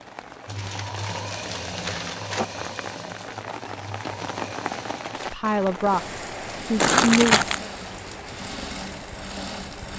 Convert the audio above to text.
Pile of rock whose smooth